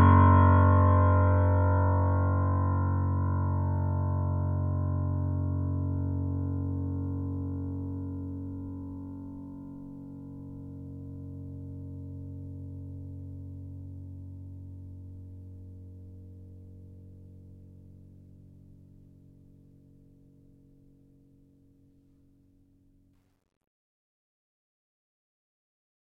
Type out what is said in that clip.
(no speech)